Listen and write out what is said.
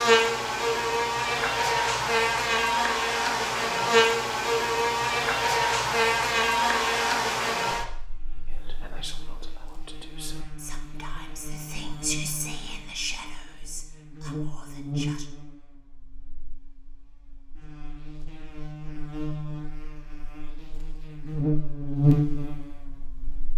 Sometimes the things you see in the shadows are more than just...